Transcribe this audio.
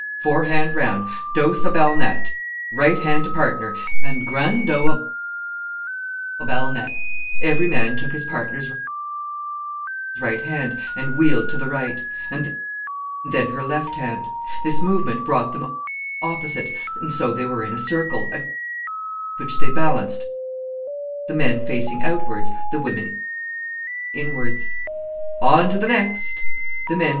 Forehand round, do sabel net, right hand to partner, and grand do a bell net. Every man took his partner's right hand and wheeled to the right, and then her left hand. This movement brought them opposite, and so they were in a circle, at which they balanced, the men facing outwards, the women inwards. On to the next! The men